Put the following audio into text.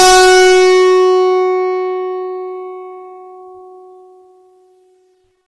(no speech)